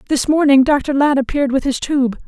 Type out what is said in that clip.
This morning Dr. Ladd appeared with his tube.